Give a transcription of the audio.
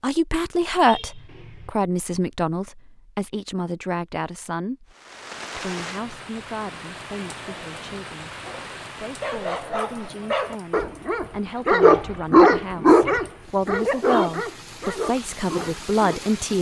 "Are you badly hurt?" cried Mrs. MacDonald, as each mother dragged out a son. Between the house and the garden were famous little children, both boys holding Jean's hand and helping her to run to the house, while the little girl, her face covered with blood and tears,